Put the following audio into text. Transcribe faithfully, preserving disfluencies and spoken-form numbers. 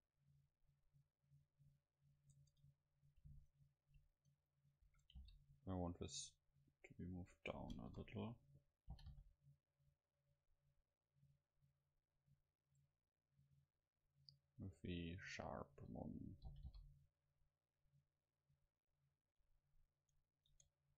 I want this to be moved down a little. With the sharp one.